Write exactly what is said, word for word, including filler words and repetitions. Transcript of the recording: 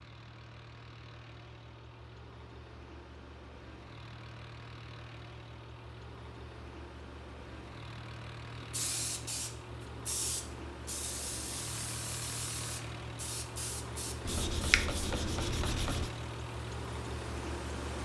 (no speech)